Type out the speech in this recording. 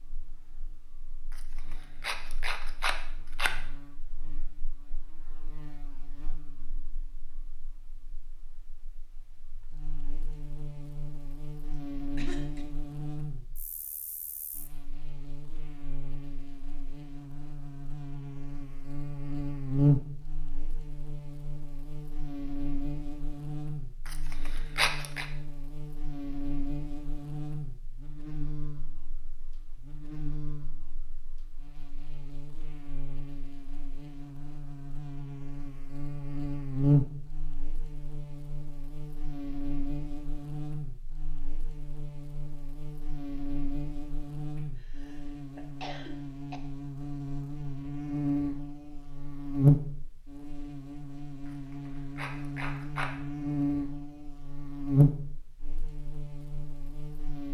(no speech)